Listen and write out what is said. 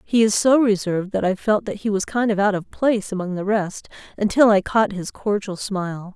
He is so reserved that I felt that he was kind of out of place among the rest, until I caught his cordial smile.